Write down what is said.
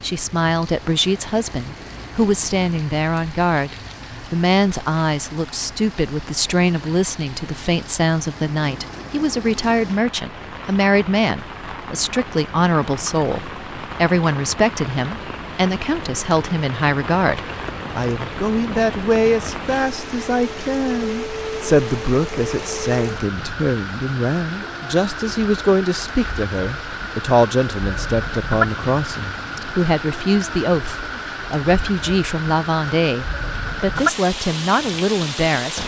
She smiled at Brigitte's husband, who was standing there on guard. The man's eyes looked stupid with the strain of listening to the faint sounds of the night. He was a retired merchant, a married man, a strictly honourable soul. Everyone respected him, and the Countess held him in high regard. "I am going that way as fast as I can," said the brook as it sank and turned and ran. Just as he was going to speak to her, a tall gentleman stepped upon the crossing, who had refused the oath, a refugee from La Vendée. But this left him not a little embarrassed,